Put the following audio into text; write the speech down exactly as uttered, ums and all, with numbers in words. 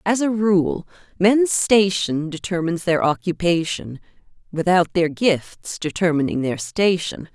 As a rule, men's station determines their occupation, without their gifts determining their station.